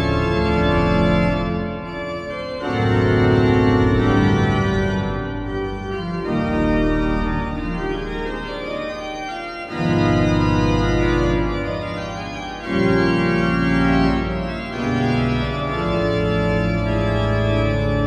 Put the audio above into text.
(no speech)